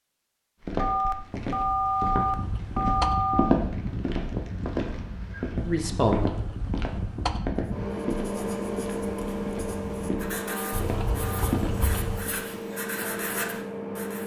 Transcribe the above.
Respawn.